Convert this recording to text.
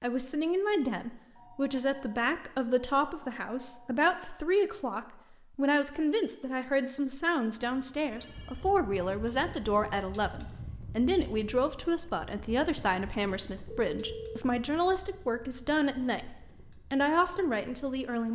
I was sitting in my den, which is at the back of the top of the house, about 3 o'clock, when I was convinced that I heard some sounds downstairs. A 4-wheeler was at the door at 11, and in it we drove to a spot at the other side of Hammersmith Bridge. If my journalistic work is done at night, and I often write until the early